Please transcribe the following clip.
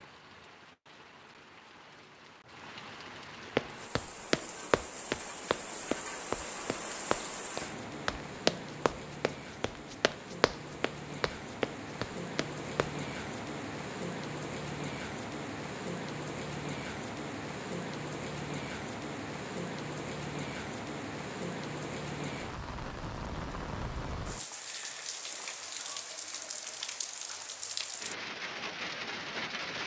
(no speech)